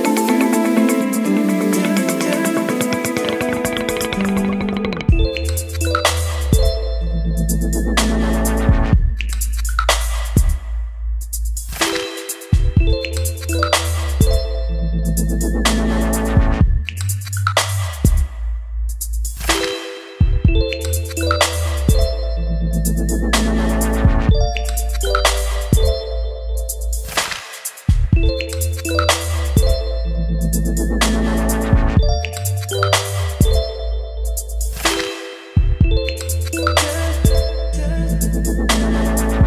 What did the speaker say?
(no speech)